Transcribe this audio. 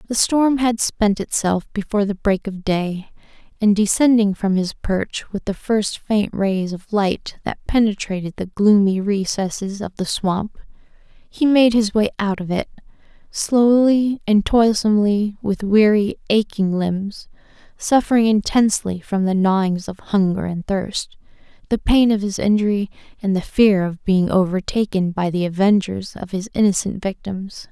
The storm had spent itself before the break of day, and descending from his perch with the first faint rays of light that penetrated the gloomy recesses of the swamp, he made his way out of it, slowly and toilsomely, with weary, aching limbs, suffering intensely from the gnawings of hunger and thirst, the pain of his injury, and the fear of being overtaken by the avengers of his innocent victims.